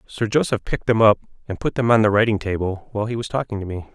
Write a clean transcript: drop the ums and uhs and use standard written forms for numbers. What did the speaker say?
Sir Joseph picked them up and put them on the writing table while he was talking to me.